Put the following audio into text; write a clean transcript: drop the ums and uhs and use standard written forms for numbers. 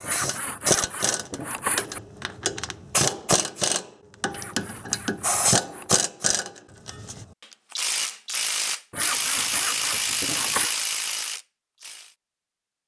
(no speech)